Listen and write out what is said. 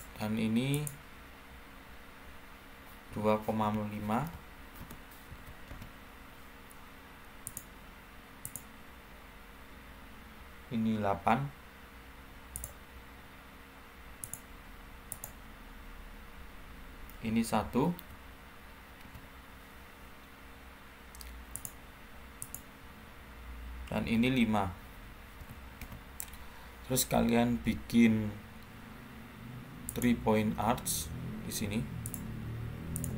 dan ini 2,5. Ini 8. Ini 1. Dan ini 5. Terus kalian bikin 3 point arch di sini.